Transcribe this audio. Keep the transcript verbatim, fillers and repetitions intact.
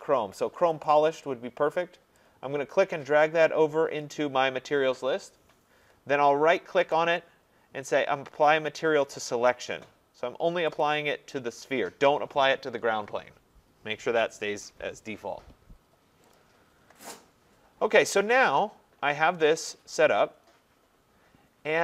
chrome. So chrome polished would be perfect. I'm going to click and drag that over into my materials list. Then I'll right click on it and say apply material to selection. So I'm only applying it to the sphere. Don't apply it to the ground plane. Make sure that stays as default. Okay, so now I have this set up.